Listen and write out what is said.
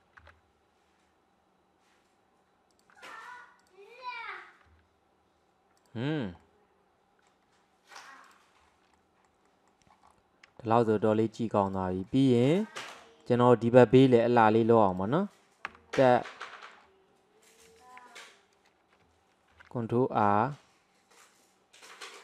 ဒီလောက်ဆိုတော်လေးကြည့်ကောင်းသွားပြီပြီးရင်ကျွန်တော်ဒီဘက်ဘေးလည်းအလားလေးလောက်အောင်ပါနော်တက် Ctrl R